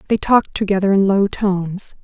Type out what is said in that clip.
They talked together in low tones.